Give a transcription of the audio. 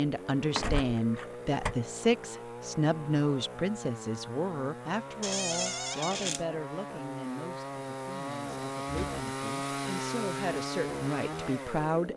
and understand that the 6 snub-nosed princesses were, after all, rather better looking than most of the queens of the Blue Country, and so had a certain right to be proud